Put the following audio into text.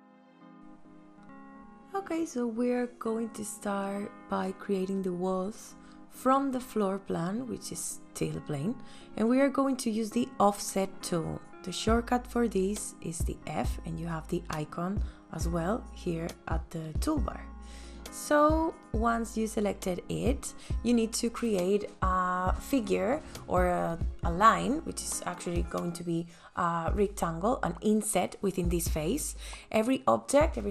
Okay, so we're going to start by creating the walls from the floor plan, which is still plain, and we are going to use the offset tool. The shortcut for this is the F, and you have the icon as well here at the toolbar. So once you selected it, you need to create a figure or a line, which is actually going to be a rectangle, an inset within this face. Every object, every